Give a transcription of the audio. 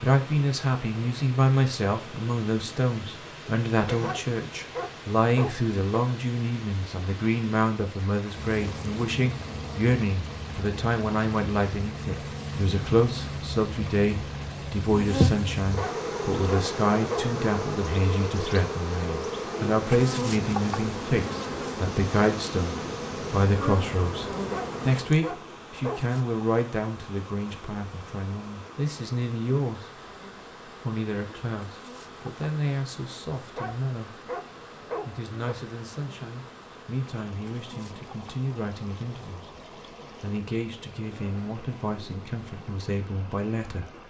but I've been as happy musing by myself among those stones, under that old church, lying through the long June evenings on the green mound of a mother's grave, and wishing, yearning for the time when I might lie beneath it. It was a close, sultry day, devoid of sunshine, but with a sky too dappled and hazy to threaten rain, and our place of meeting had been fixed, that big guidestone, by the crossroads. Next week, if you can, we'll ride down to the Grange Park and try Mummy. This is nearly yours, only there are clouds, but then they are so soft and mellow. It is nicer than sunshine. Meantime, he wished him to continue writing at intervals, and engaged to give him what advice and comfort he was able by letter.